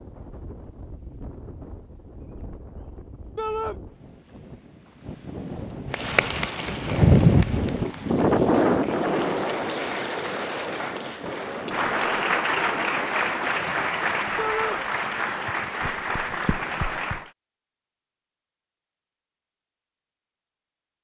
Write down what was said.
Philip! Philip!